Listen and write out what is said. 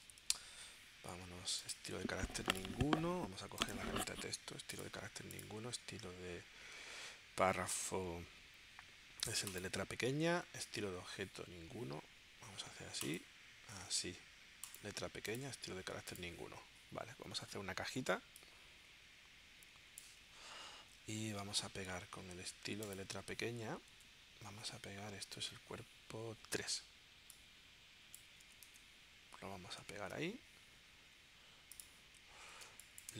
Vámonos, estilo de carácter ninguno. Vamos a coger la herramienta de texto, estilo de carácter ninguno, estilo de párrafo es el de letra pequeña, estilo de objeto ninguno. Vamos a hacer así, así, letra pequeña, estilo de carácter ninguno. Vale, vamos a hacer una cajita y vamos a pegar con el estilo de letra pequeña. Vamos a pegar, esto es el cuerpo 3. Lo vamos a pegar ahí.